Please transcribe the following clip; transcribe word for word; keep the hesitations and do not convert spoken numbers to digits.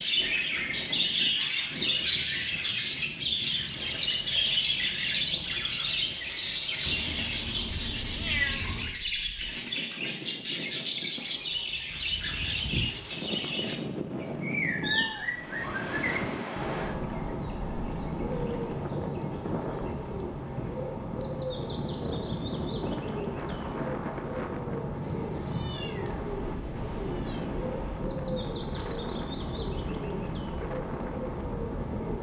(no speech)